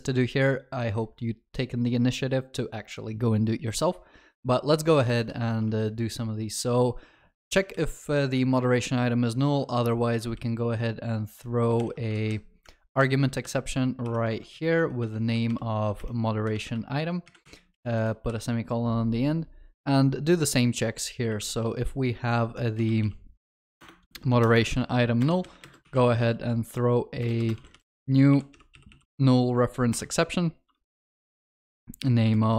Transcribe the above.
to do here. I hope you've taken the initiative to actually go and do it yourself. But let's go ahead and do some of these. So check if the moderation item is null. Otherwise, we can go ahead and throw a argument exception right here with the name of moderation item. Put a semicolon on the end and do the same checks here. So if we have the moderation item null, go ahead and throw a new null reference exception, name of